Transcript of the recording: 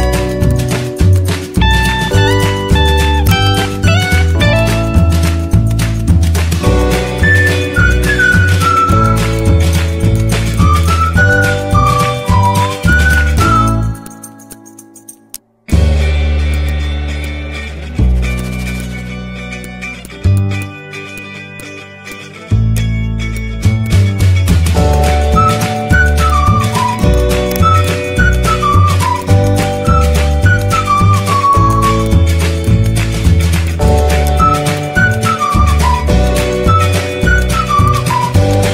(no speech)